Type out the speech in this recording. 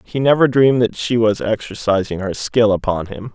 He never dreamed that she was exercising her skill upon him.